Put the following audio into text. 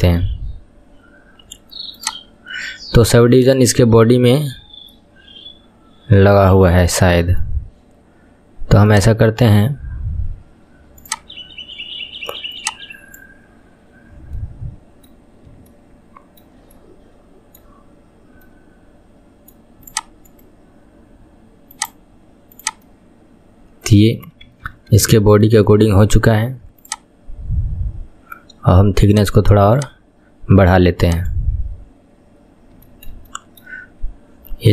सकते हैं। तो सब डिवीज़न इसके बॉडी में लगा हुआ है शायद, तो हम ऐसा करते हैं, ये इसके बॉडी के अकॉर्डिंग हो चुका है। और हम थिकनेस को थोड़ा और बढ़ा लेते हैं।